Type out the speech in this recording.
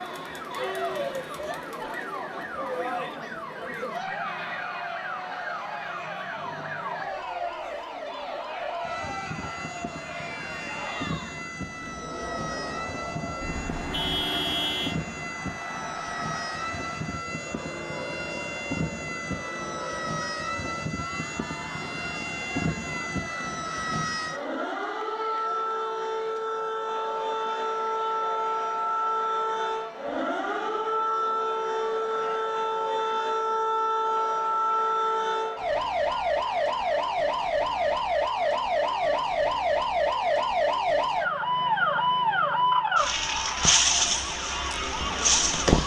(no speech)